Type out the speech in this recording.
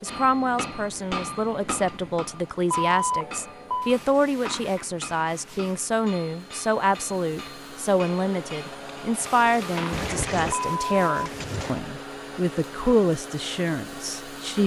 As Cromwell's person was little acceptable to the ecclesiastics, the authority which he exercised, being so new, so absolute, so unlimited, inspired them with disgust and terror. With the coolest assurance,